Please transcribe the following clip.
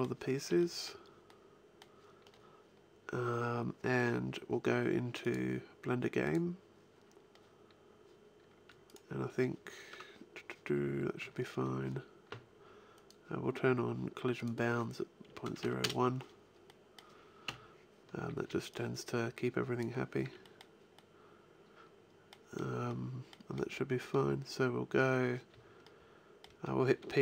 of the pieces, and we'll go into Blender Game, and I think that should be fine. We'll turn on collision bounds at 0.01. That just tends to keep everything happy, and that should be fine. So we'll go, we'll hit P